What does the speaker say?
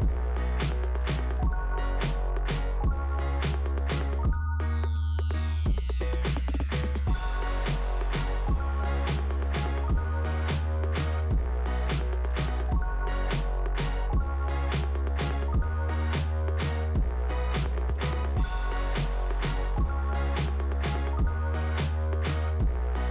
(no speech)